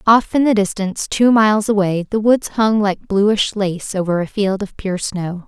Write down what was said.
Off in the distance, 2 miles away, the woods hung like bluish lace over a field of pure snow.